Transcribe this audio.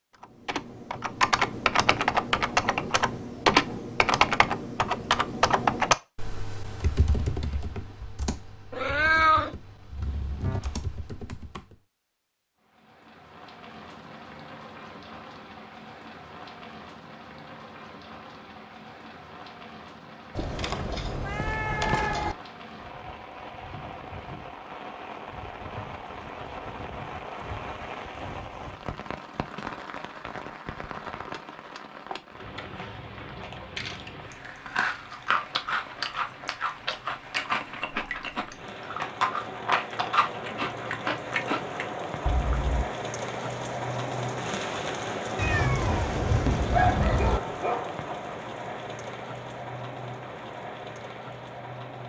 (no speech)